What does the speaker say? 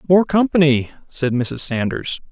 "More company," said Mrs. Sanders.